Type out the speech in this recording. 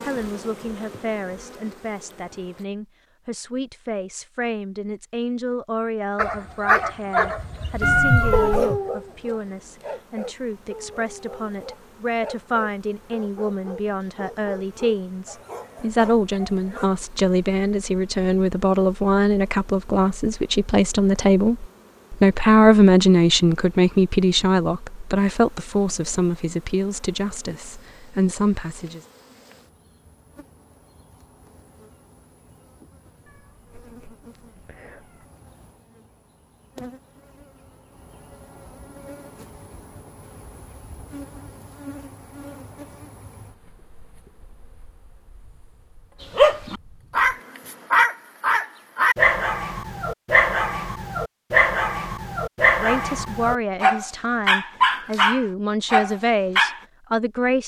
Helen was looking her fairest and best that evening. Her sweet face, framed in its angel aureole of bright hair, had a singular look of pureness and truth expressed upon it, rare to find in any woman beyond her early teens. "Is that all, gentlemen?" asked Jellyband as he returned with a bottle of wine and a couple of glasses which he placed on the table. No power of imagination could make me pity Shylock, but I felt the force of some of his appeals to justice, and some passages. Greatest warrior of his time, as you, Monsieur Gervais, are the greatest